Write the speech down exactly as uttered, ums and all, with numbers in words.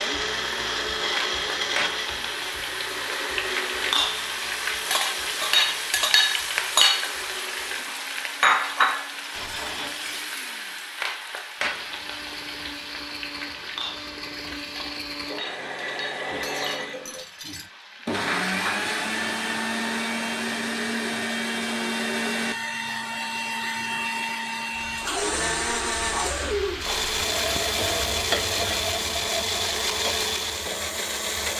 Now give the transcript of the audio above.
(no speech)